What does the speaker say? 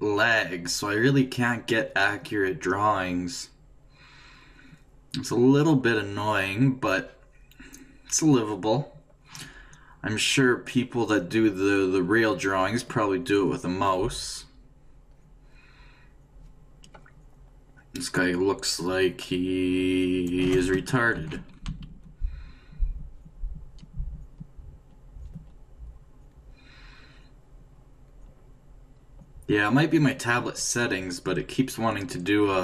legs, so I really can't get accurate drawings. It's a little bit annoying, but it's livable. I'm sure people that do the real drawings probably do it with a mouse. This guy looks like he is retarded. Yeah, it might be my tablet settings, but it keeps wanting to do